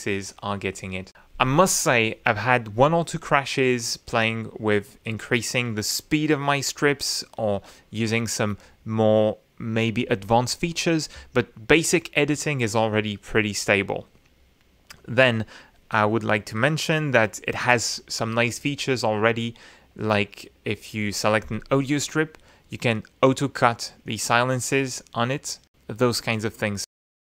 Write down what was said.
are getting it. I must say I've had 1 or 2 crashes playing with increasing the speed of my strips or using some more maybe advanced features, but basic editing is already pretty stable. Then I would like to mention that it has some nice features already, like if you select an audio strip, you can auto cut the silences on it, those kinds of things.